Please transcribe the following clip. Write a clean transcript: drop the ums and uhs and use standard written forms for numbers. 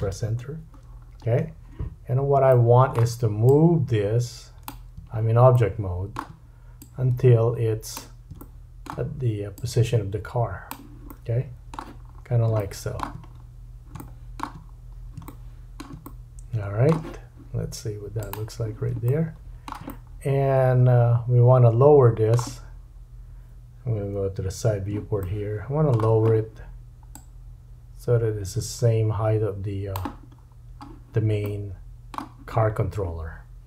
press enter. Okay, and what I want is to move this, I'm in object mode, until it's at the position of the car. Okay, kind of like so. All right, let's see what that looks like right there. And we want to lower this. I'm going to go to the side viewport here. I want to lower it so that it's the same height of the main car controller.